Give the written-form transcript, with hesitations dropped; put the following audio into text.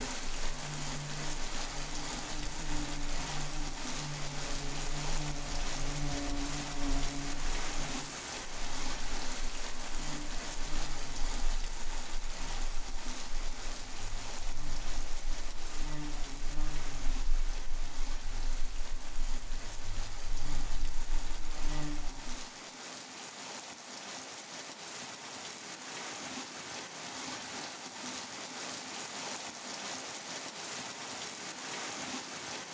(no speech)